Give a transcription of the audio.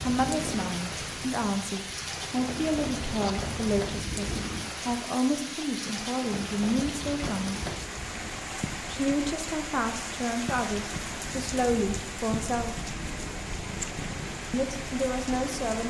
Her mother's mind and answered, "My dear little child, the lotus blossom, I have almost finished embroidering the new silk garment." She knew just how fast to turn to others, so slowly for herself. Yet there was no servant